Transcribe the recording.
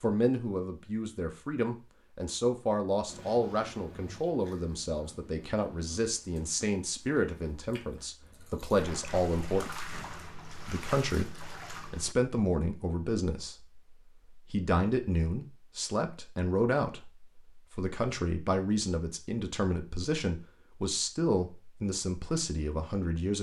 For men who have abused their freedom and so far lost all rational control over themselves that they cannot resist the insane spirit of intemperance, the pledge is all important. The country had spent the morning over business. He dined at noon, slept, and rode out, for the country, by reason of its indeterminate position, was still in the simplicity of 100 years